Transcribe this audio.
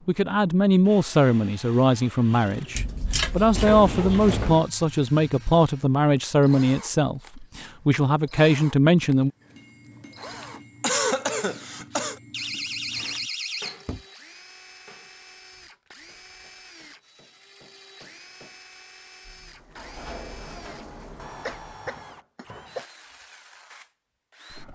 We could add many more ceremonies arising from marriage, but as they are for the most part such as make a part of the marriage ceremony itself, we shall have occasion to mention them.